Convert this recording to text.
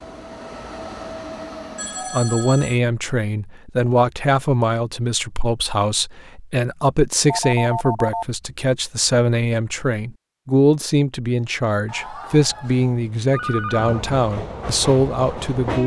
on the 1 a.m. train, then walked half a mile to Mr. Pope's house, and up at 6 a.m. for breakfast to catch the 7 a.m. train. Gould seemed to be in charge, Fisk being the executive downtown, sold out to the Gould